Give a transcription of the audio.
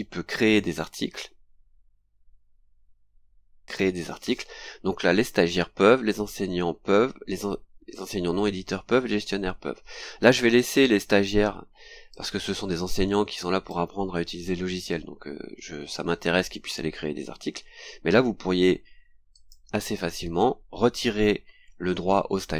qui peut créer des articles. Donc là, les stagiaires peuvent, les enseignants peuvent, les enseignants non éditeurs peuvent, les gestionnaires peuvent. Là, je vais laisser les stagiaires, parce que ce sont des enseignants qui sont là pour apprendre à utiliser le logiciel. Donc ça m'intéresse qu'ils puissent aller créer des articles. Mais là, vous pourriez assez facilement retirer le droit aux stagiaires